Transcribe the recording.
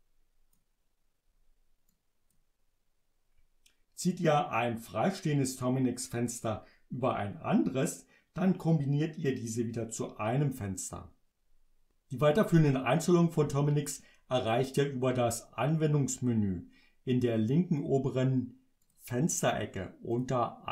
Zieht ihr ein freistehendes Terminix-Fenster über ein anderes, dann kombiniert ihr diese wieder zu einem Fenster. Die weiterführenden Einstellungen von Terminix erreicht ihr über das Anwendungsmenü in der linken oberen Fensterecke unter